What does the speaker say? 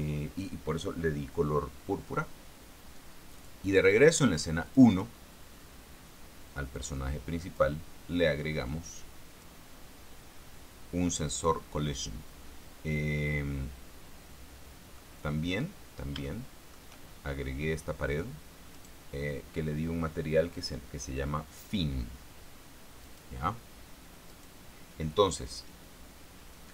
y por eso le di color púrpura. Y de regreso en la escena 1, al personaje principal le agregamos un sensor collision. También agregué esta pared que le di un material que se llama fin. ¿Ya? Entonces,